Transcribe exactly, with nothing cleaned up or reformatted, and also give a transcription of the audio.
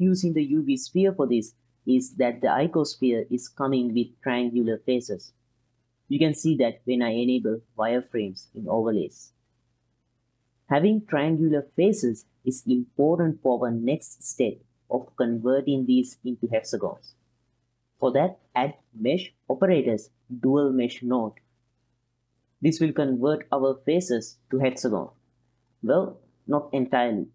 using the U V sphere for this is that the icosphere is coming with triangular faces. You can see that when I enable wireframes in overlays. Having triangular faces is important for our next step of converting these into hexagons. For that, add mesh operators dual mesh node. This will convert our faces to hexagon. Well, not entirely.